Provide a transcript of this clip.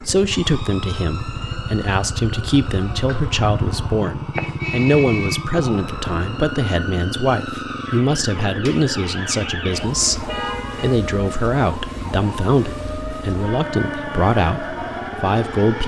So she took them to him, and asked him to keep them till her child was born. And no one was present at the time but the headman's wife. He must have had witnesses in such a business, and they drove her out, dumbfounded, and reluctantly brought out 5 gold pieces